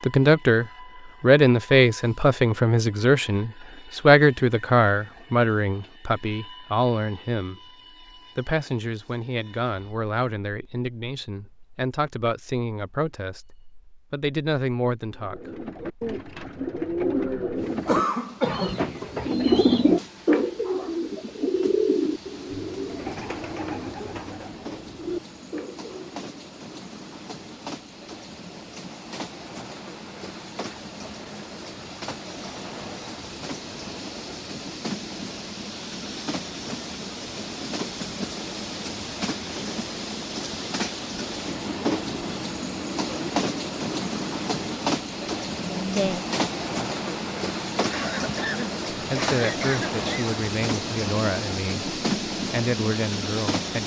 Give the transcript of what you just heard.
The conductor, red in the face and puffing from his exertion, swaggered through the car, muttering, "Puppy, I'll learn him." The passengers, when he had gone, were loud in their indignation, and talked about singing a protest, but they did nothing more than talk. Ed said at first that she would remain with Leonora and me, and Edward and the girl had